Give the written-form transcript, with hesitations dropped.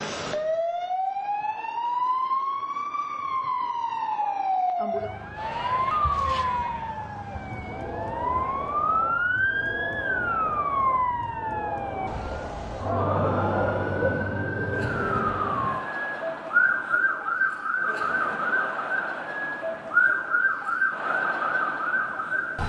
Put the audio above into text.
(no speech)